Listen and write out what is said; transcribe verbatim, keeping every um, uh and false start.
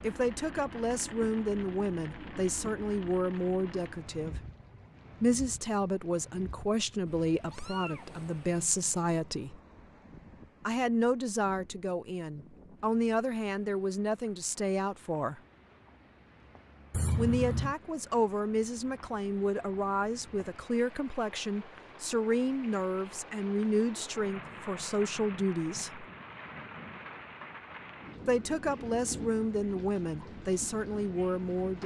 If they took up less room than the women, they certainly were more decorative. Missus Talbot was unquestionably a product of the best society. I had no desire to go in. On the other hand, there was nothing to stay out for. When the attack was over, Missus McLean would arise with a clear complexion, serene nerves, and renewed strength for social duties. They took up less room than the women. They certainly were more